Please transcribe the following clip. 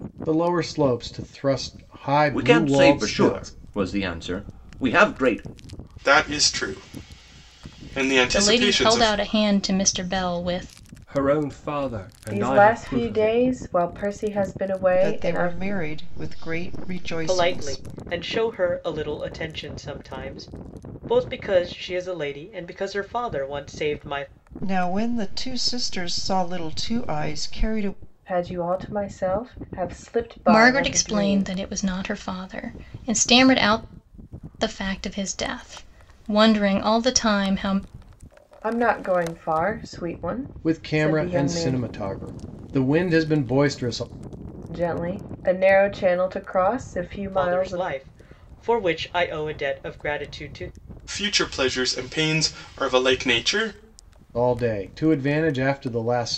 the lower slopes to thrust high blue-walled We can't say for sure, was the answer. We have great... That is true. And the anticipations The lady held out a hand to Mr. Bell with... Her own father and These last few days, while Percy has been away... That they were married with great rejoicings. Politely, and show her a little attention sometimes, both because she is a lady and because her father once saved my... Now when the two sisters saw little Two Eyes carried away... Had you all to myself, have slipped by... Margaret explained that it was not her father, and stammered out the fact of his death, wondering all the time how... I'm not going far, sweet one. With camera and cinematographer. The wind has been boisterous. Gently. A narrow channel to cross, a few miles of life, for which I owe a debt of gratitude to... Future pleasures and pains are of a like nature. All day. To advantage after the last...